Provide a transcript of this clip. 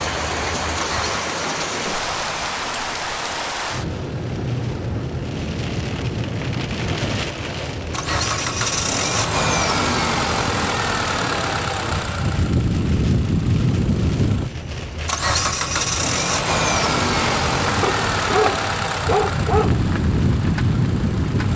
(no speech)